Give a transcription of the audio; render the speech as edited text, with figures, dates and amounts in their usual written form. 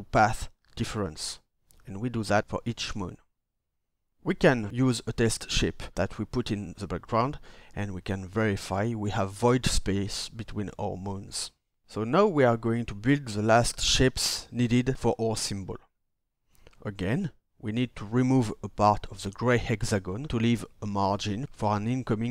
path difference. And we do that for each moon. We can use a test shape that we put in the background, and we can verify we have void space between our moons. So now we are going to build the last shapes needed for our symbol. Again, we need to remove a part of the gray hexagon to leave a margin for an incoming